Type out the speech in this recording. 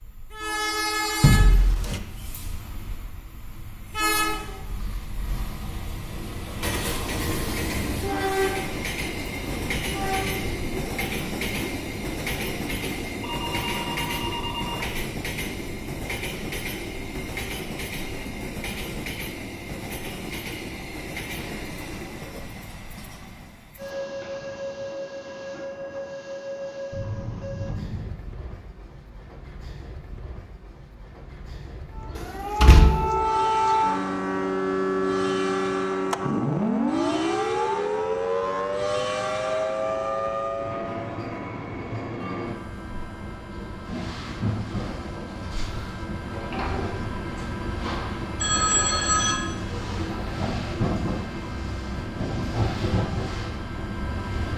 (no speech)